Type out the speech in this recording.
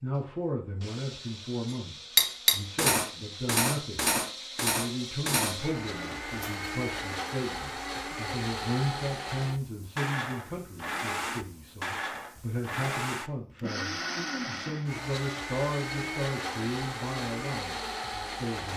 Now 4 of them were left in 4 months, and 6 but done nothing. So they returned to Bogomil with these questions statements, that they had ransacked towns and cities and countries for the salt, but had happened to plant famine. The sun was but a star of the stars created by our lives.